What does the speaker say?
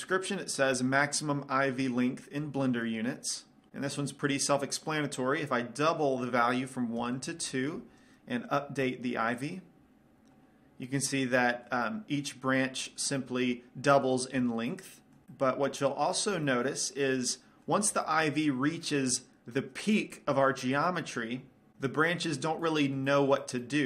description it says maximum IV length in blender units. And this one's pretty self-explanatory. If I double the value from 1 to 2 and update the IV, you can see that each branch simply doubles in length. But what you'll also notice is once the IV reaches the peak of our geometry, the branches don't really know what to do.